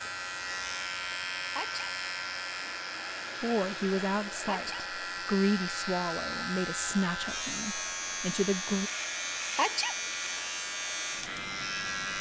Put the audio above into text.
Or he was out of sight. Greedy swallow made a snatch at him into the